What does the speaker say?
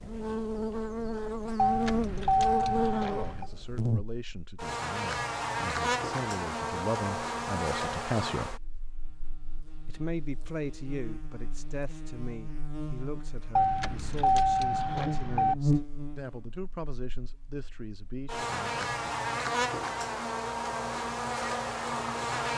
Has a certain relation to the loving and also to Cassio. It may be play to you, but it's death to me. He looked at her and saw that she was quite in earnest. For example, the two propositions, this tree is a beech.